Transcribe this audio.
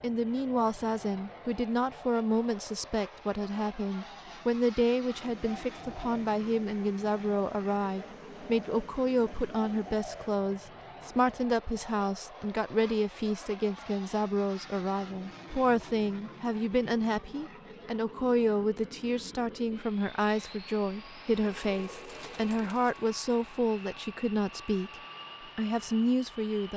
In the meanwhile Sazen, who did not for a moment suspect what had happened, when the day which had been fixed upon by him and Genzaburô arrived, made O Koyo put on her best clothes, smartened up his house, and got ready a feast against Genzaburô's arrival. "Poor thing, have you been unhappy?" And O Koyo, with the tears starting from her eyes for joy, hid her face, and her heart was so full that she could not speak. "I have some news for you,